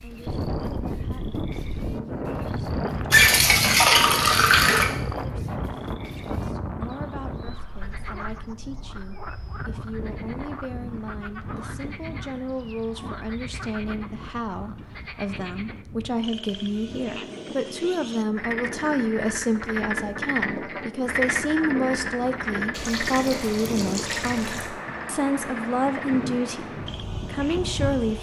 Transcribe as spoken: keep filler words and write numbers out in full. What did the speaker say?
More about earthquakes than I can teach you, if you will only bear in mind the simple general rules for understanding the how of them, which I have given you here. But two of them I will tell you as simply as I can, because they seem the most likely and probably the most common. Sense of love and duty, coming surely